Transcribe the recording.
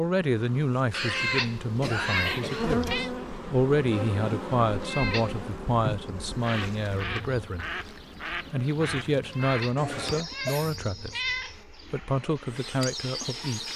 Already the new life was beginning to modify his appearance. Already he had acquired somewhat of the quiet and smiling air of the Brethren, and he was as yet neither an officer nor a Trappist, but partook of the character of each